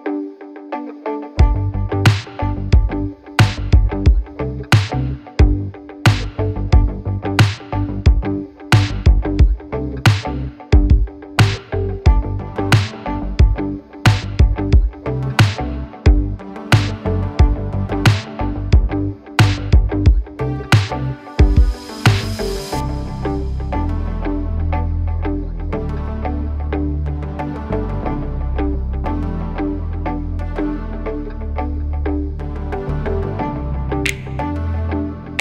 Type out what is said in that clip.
(no speech)